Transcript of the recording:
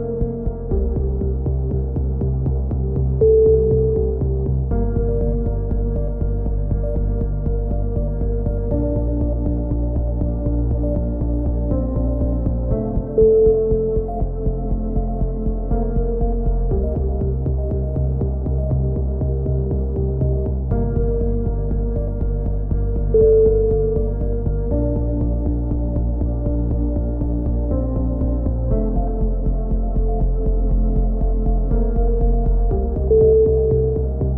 (no speech)